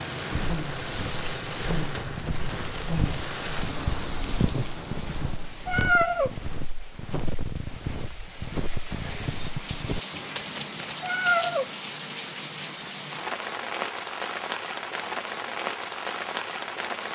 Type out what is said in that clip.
(no speech)